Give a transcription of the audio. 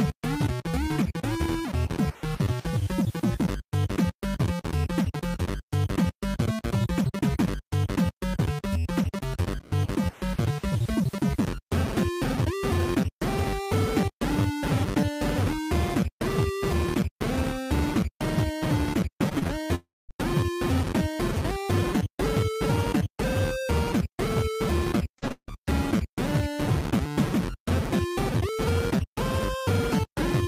(no speech)